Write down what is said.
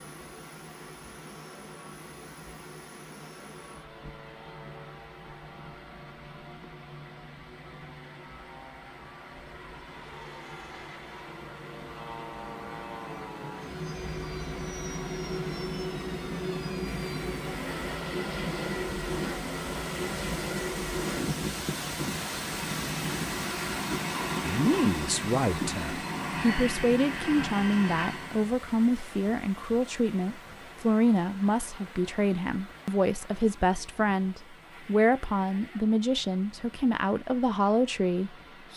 Right. He persuaded King Charming that, overcome with fear and cruel treatment, Florina must have betrayed him, the voice of his best friend. Whereupon the magician took him out of the hollow tree,